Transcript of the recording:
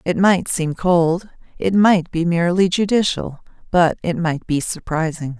It might seem cold, it might be merely judicial, but it might be surprising.